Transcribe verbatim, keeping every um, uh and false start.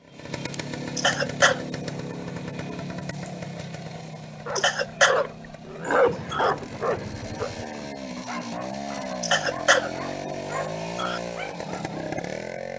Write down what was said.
(no speech)